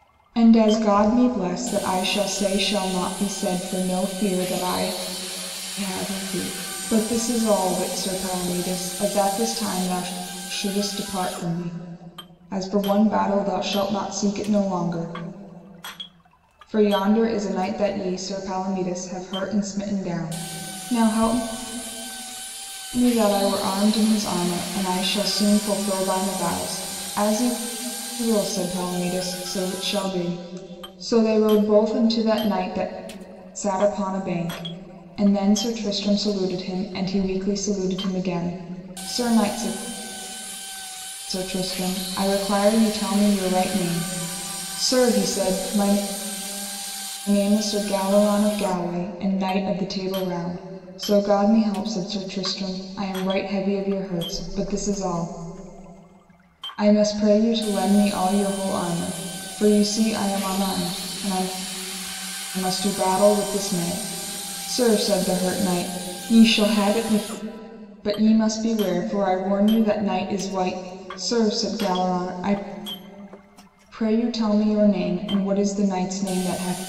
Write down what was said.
And as God me bless, that I shall say shall not be said for no fear that I have of thee. But this is all, wit Sir Palomides, as at this time thou shouldest depart from me. As for one battle, thou shalt not seek it no longer. For yonder is a knight that ye, Sir Palomides, have hurt and smitten down. Now help me that I were armed in his armor, and I shall soon fulfill thine vows. As you will, said Palomides, so it shall be. So they rode both unto that knight that sat upon a bank. And then Sir Tristram saluted him, and he weakly saluted him again. Sir knight, said Sir Tristram, I require you tell me your right name. Sir, he said, my name is Sir Galleron of Galway, and Knight of the Table Round. So God me help, said Sir Tristram, I am right heavy of your hurts, but this is all. I must pray you to lend me all your whole armor, for you see I am unarmed, and I must do battle with this man. Sir, said the hurt knight, ye shall have it with, but ye must beware, for I warn you that knight is wight. Sir, said Galleron, I pray you tell me your name, and what is the knight's name that hath